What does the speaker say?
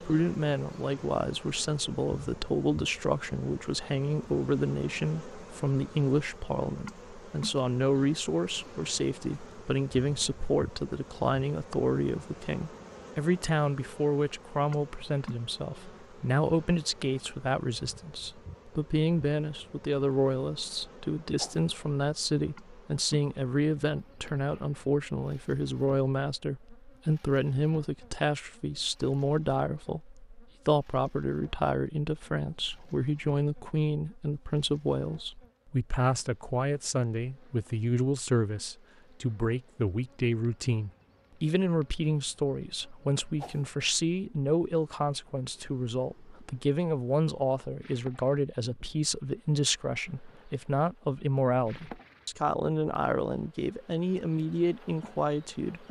Prudent men likewise were sensible of the total destruction which was hanging over the nation from the English Parliament, and saw no resource or safety but in giving support to the declining authority of the king. Every town before which Cromwell presented himself now opened its gates without resistance, but being banished with the other royalists to a distance from that city, and seeing every event turn out unfortunately for his royal master, and threaten him with a catastrophe still more direful, he thought proper to retire into France, where he joined the Queen and the Prince of Wales. We passed a quiet Sunday with the usual service to break the weekday routine. Even in repeating stories, whence we can foresee no ill consequence to result, the giving of one's author is regarded as a piece of indiscretion, if not of immorality. Scotland and Ireland gave any immediate inquietude